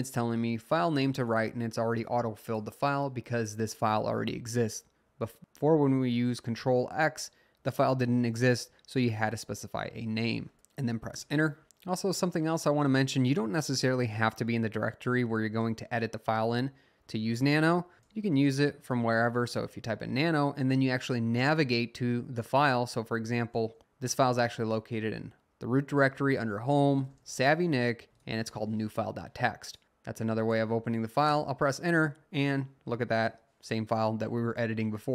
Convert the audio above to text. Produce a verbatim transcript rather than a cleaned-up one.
It's telling me file name to write, and it's already auto-filled the file because this file already exists. Before, when we use control X, the file didn't exist, so you had to specify a name and then press enter. Also, something else I want to mention, you don't necessarily have to be in the directory where you're going to edit the file in to use Nano. You can use it from wherever. So if you type in Nano and then you actually navigate to the file. So for example, this file is actually located in the root directory under home, SavvyNick, and it's called newfile.txt. That's another way of opening the file. I'll press enter and look at that same file that we were editing before.